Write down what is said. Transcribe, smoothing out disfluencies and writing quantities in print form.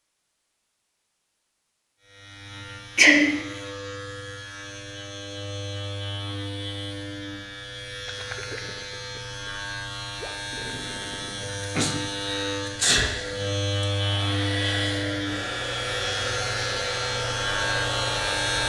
(no speech)